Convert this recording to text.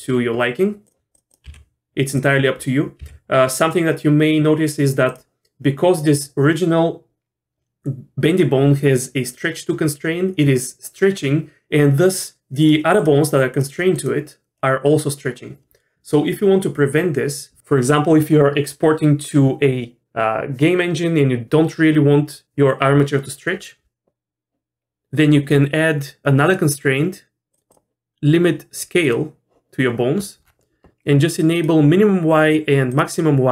to your liking. It's entirely up to you. Something that you may notice is that because this original bendy bone has a stretch to constraint, it is stretching, and thus the other bones that are constrained to it are also stretching. So if you want to prevent this, for example, if you are exporting to a game engine and you don't really want your armature to stretch, then you can add another constraint, limit scale to your bones, and just enable minimum Y and maximum Y